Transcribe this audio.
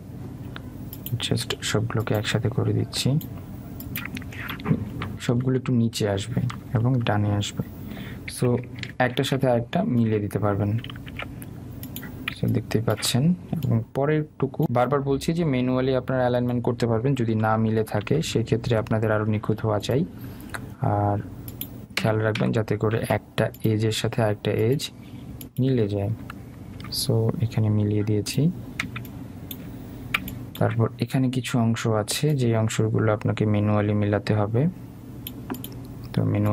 Just সবগুলোকে একসাথে করে দিচ্ছি। সবগুলো একটু নিচে আসবে এবং ডানে আসবে, সো একটার সাথে আরেকটা মিলিয়ে দিতে পারবেন। সো দেখতেই পাচ্ছেন। এবং পরের টুকু বারবার বলছি যে ম্যানুয়ালি আপনারা অ্যালাইনমেন্ট করতে পারবেন, যদি না মিলে থাকে সেক্ষেত্রে আপনাদের আরও নিখুঁত হওয়া চাই। আর খেয়াল রাখবেন যাতে করে একটা এজের সাথে আরেকটা এজ মিলে যায়। সো এখানে মিলিয়ে দিয়েছি। তারপর এখানে কিছু অংশ আছে যে অংশগুলো আপনাকে ম্যানুয়ালি মিলাতে হবে, তো